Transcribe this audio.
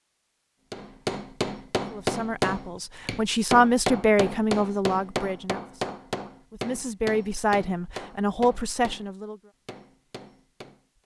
of summer apples when she saw Mr. Barry coming over the log bridge and out the side, with Mrs. Barry beside him and a whole procession of little girls.